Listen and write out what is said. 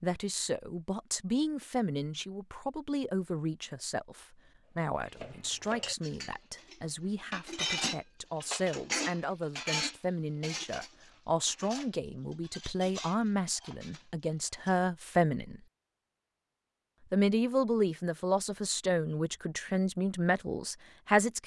That is so, but being feminine, she will probably overreach herself. Now, Adam, it strikes me that, as we have to protect ourselves and others against feminine nature, our strong game will be to play our masculine against her feminine. The medieval belief in the Philosopher's Stone, which could transmute metals, has its